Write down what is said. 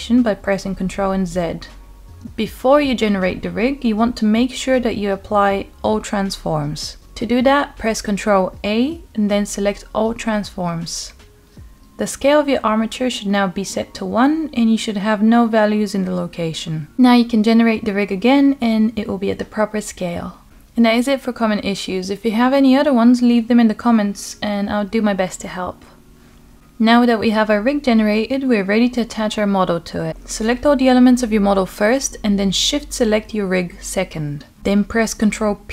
by pressing Ctrl and Z. Before you generate the rig, you want to make sure that you apply all transforms. To do that, press Ctrl A and then select all transforms. The scale of your armature should now be set to 1 and you should have no values in the location. Now you can generate the rig again and it will be at the proper scale. And that is it for common issues. If you have any other ones, leave them in the comments and I'll do my best to help. Now that we have our rig generated, we're ready to attach our model to it. Select all the elements of your model first and then Shift select your rig second. Then press Ctrl